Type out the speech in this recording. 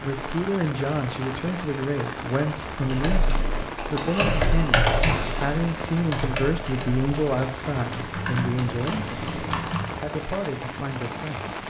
With Peter and John she returned to the grave, whence, in the meantime, her former companions, having seen and conversed with the angel outside and the angel inside, had departed to find their friends.